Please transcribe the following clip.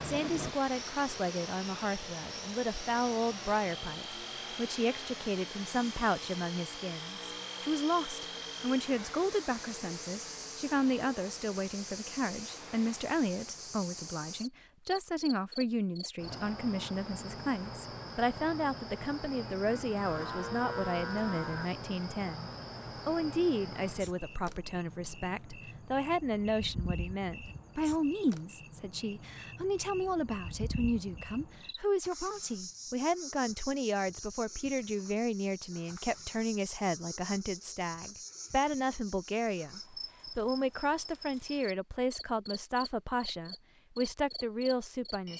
Sandy squatted cross-legged on the hearthrug and lit a foul old briar pipe, which he extricated from some pouch among his skins. She was lost, and when she had scolded back her senses, she found the others still waiting for the carriage, and Mr Elliot, always obliging, just setting off for Union Street on commission of Mrs Cleggs. But I found out that the company of the Rosy Hours was not what I had known it in 1910. "Oh, indeed," I said with a proper tone of respect, though I hadn't a notion what he meant. "By all means," said she, "only tell me all about it when you do come. Who is your party?" We hadn't gone 20 yards before Peter drew very near to me and kept turning his head like a hunted stag. Bad enough in Bulgaria, but when we crossed the frontier at a place called Mustafa Pasha, we stuck the real supineness